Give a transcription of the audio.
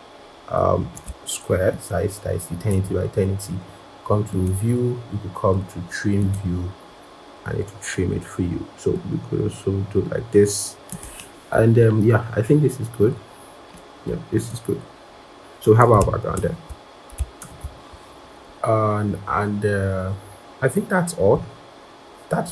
square size, that is eternity by eternity. Come to view, you could come to trim view and it will trim it for you. So we could also do it like this, and yeah, I think this is good. Yeah, this is good. So have our background there, and I think that's all.